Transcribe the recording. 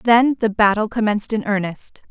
Then the battle commenced in earnest.